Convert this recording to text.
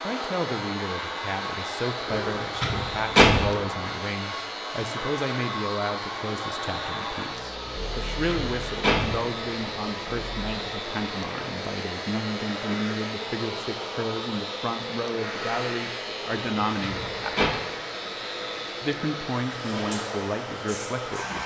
Try tell the reader of a cat that is so clever that she can catch swallows on the wing, I suppose I may be allowed to close this chapter in peace. A shrill whistle, indulging on the first night of a pantomime by those young gentlemen with the figure-6 curls in the front row of the gallery, are denominated cackles. Different points from whence the light is reflected